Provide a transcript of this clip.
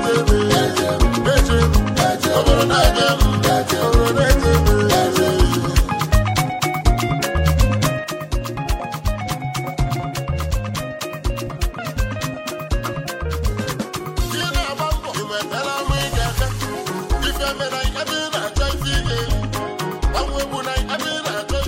(no speech)